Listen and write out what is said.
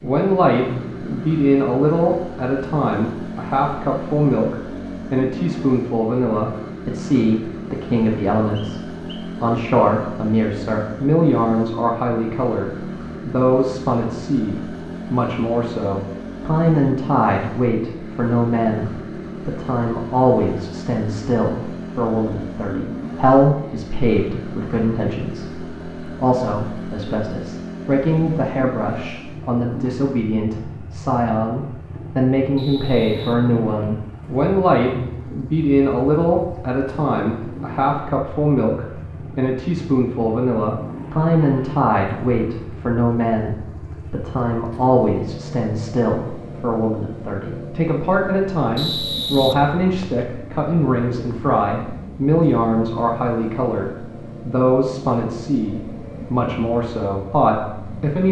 When light, beat in a little at a time, a half cupful milk, and a teaspoonful vanilla. At sea, the king of the elements. On shore, a mere surf. Mill yarns are highly colored, those spun at sea, much more so. Time and tide wait for no man, but time always stands still for a woman of 30. Hell is paved with good intentions. Also, asbestos. Breaking the hairbrush on the disobedient scion, then making him pay for a new one. When light, beat in a little at a time, a half cupful milk, and a teaspoonful vanilla. Time and tide wait for no man, but time always stands still for a woman of 30. Take a part at a time, roll half an inch thick, cut in rings and fry. Mill yarns are highly colored, those spun at sea, much more so. Hot, if any